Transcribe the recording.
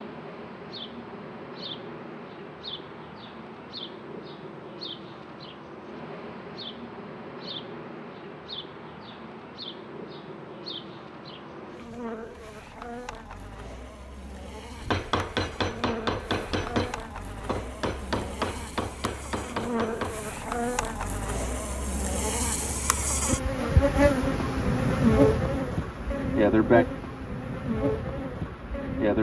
Yeah, they're back.